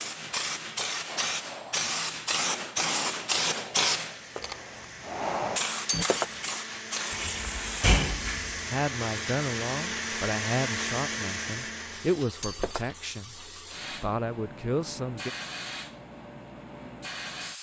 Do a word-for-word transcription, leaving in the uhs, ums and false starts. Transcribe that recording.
Had my gun along, but I hadn't shot nothing. It was for protection. Thought I would kill some